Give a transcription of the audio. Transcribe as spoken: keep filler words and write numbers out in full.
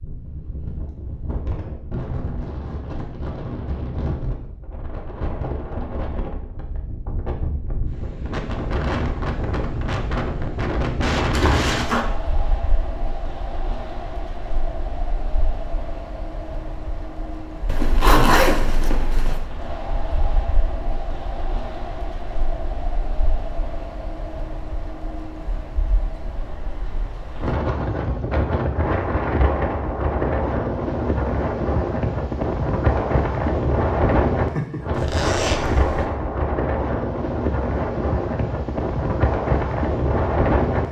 (no speech)